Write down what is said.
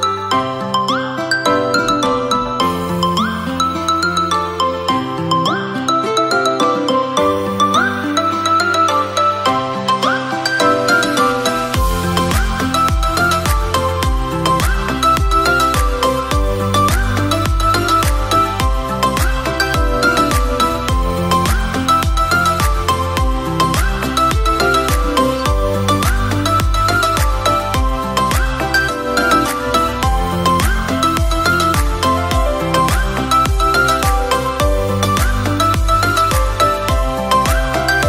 (no speech)